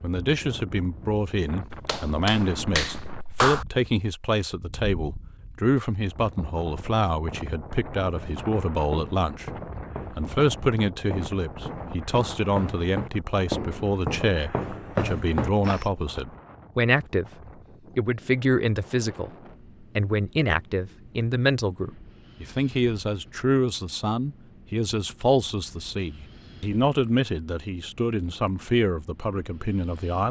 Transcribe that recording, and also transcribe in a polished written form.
When the dishes had been brought in, and the man dismissed, Philip, taking his place at the table, drew from his buttonhole a flower which he had picked out of his water bowl at lunch, and first putting it to his lips, he tossed it on to the empty place before the chair which had been drawn up opposite. When active, it would figure in the physical, and when inactive, in the mental group. You think he is as true as the sun? He is as false as the sea. He not admitted that he stood in some fear of the public opinion of the island.